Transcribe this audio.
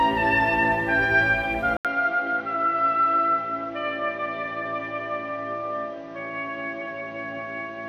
(no speech)